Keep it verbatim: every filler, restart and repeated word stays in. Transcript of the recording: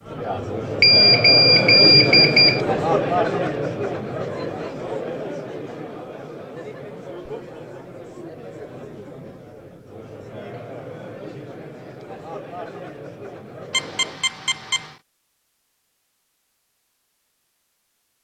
(no speech)